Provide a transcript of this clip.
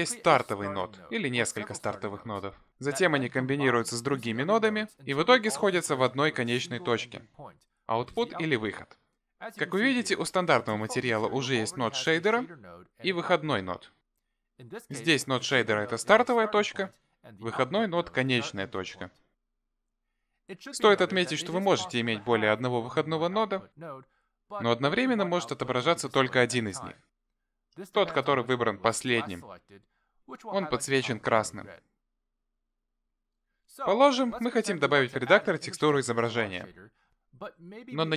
Есть стартовый нод, или несколько стартовых нодов. Затем они комбинируются с другими нодами, и в итоге сходятся в одной конечной точке. Output или выход. Как вы видите, у стандартного материала уже есть нод шейдера и выходной нод. Здесь нод шейдера — это стартовая точка, выходной нод — конечная точка. Стоит отметить, что вы можете иметь более одного выходного нода, но одновременно может отображаться только один из них. Тот, который выбран последним. Он подсвечен красным. Положим, мы хотим добавить в редактор текстуру изображения. Но на